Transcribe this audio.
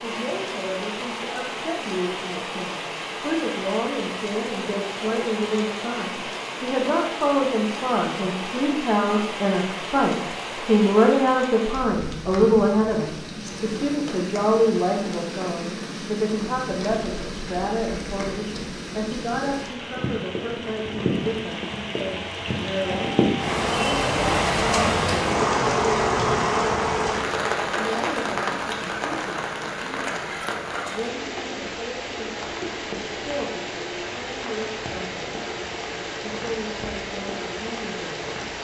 He had not followed him far when 3 cows and a fight came running out of the pine a little ahead of him. The students were jolly, likable fellows, but they could talk a message of strata and formation. As he got up to supper the first night he was with them, he said,